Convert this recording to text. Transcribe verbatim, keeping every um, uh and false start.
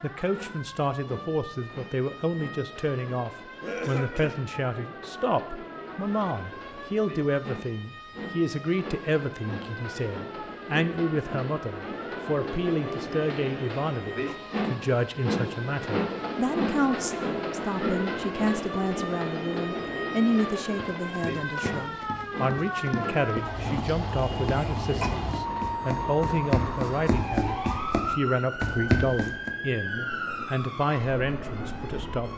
The coachman started the horses, but they were only just turning off when the peasant shouted, "Stop, Mamma, he'll do everything. He has agreed to everything," Kitty said, angry with her mother for appealing to Sergey Ivanovitch to judge in such a matter. "That accounts..." Stopping, she cast a glance around the room, ending with a shake of the head and a shrug. On reaching the carriage, she jumped off without assistance, and holding up her riding habit, she ran up to greet Dolly in, and by her entrance put a stop